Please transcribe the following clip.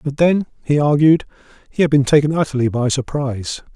But then, he argued, he had been taken utterly by surprise.